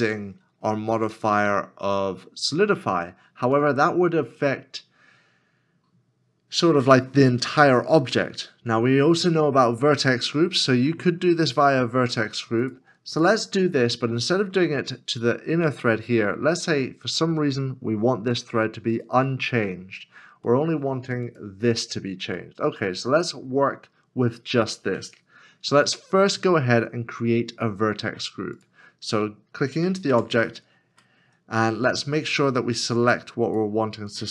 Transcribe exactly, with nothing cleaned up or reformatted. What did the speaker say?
using our modifier of solidify. However, that would affect sort of like the entire object. Now we also know about vertex groups, so you could do this via a vertex group. So let's do this, but instead of doing it to the inner thread here, let's say for some reason we want this thread to be unchanged. We're only wanting this to be changed. Okay, so let's work with just this. So let's first go ahead and create a vertex group. So clicking into the object, and let's make sure that we select what we're wanting to